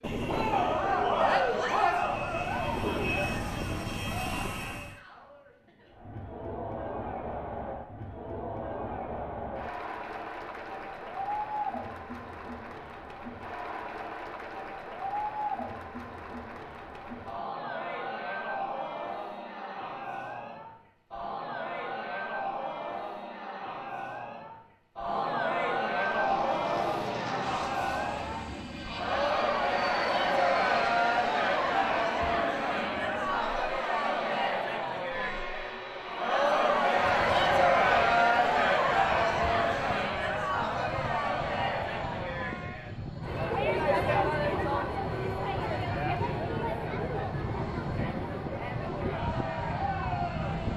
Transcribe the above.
(no speech)